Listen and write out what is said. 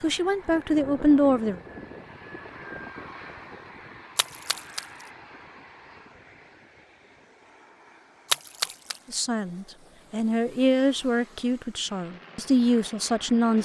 So she went back to the open door of the room. Silent, and her ears were acute with sorrow. What's the use of such nonsense?